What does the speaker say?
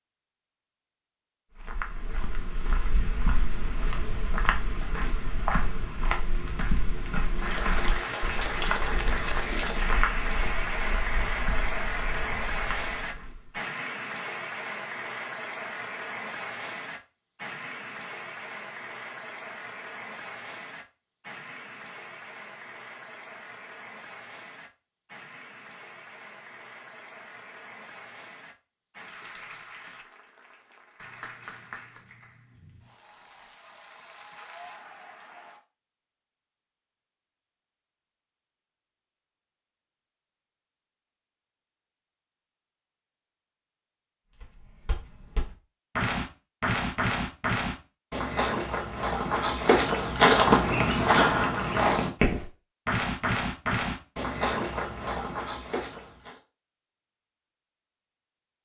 (no speech)